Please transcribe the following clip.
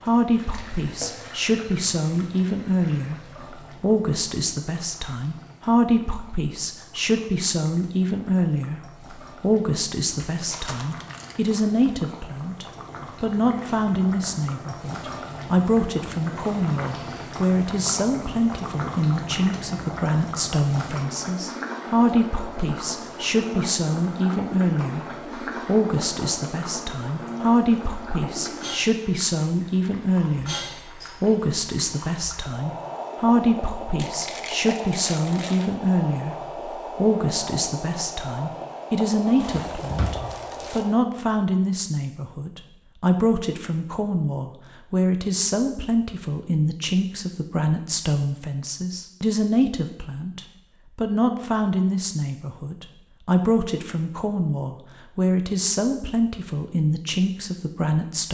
Hardy poppies should be sown even earlier. August is the best time. Hardy poppies should be sown even earlier. August is the best time. It is a native plant, but not found in this neighbourhood. I brought it from Cornwall, where it is so plentiful in the chinks of the granite stone fences. Hardy poppies should be sown even earlier. August is the best time. Hardy poppies should be sown even earlier. August is the best time. Hardy poppies should be sown even earlier. August is the best time. It is a native plant, but not found in this neighbourhood. I brought it from Cornwall, where it is so plentiful in the chinks of the granite stone fences. It is a native plant, but not found in this neighbourhood. I brought it from Cornwall, where it is so plentiful in the chinks of the granite stone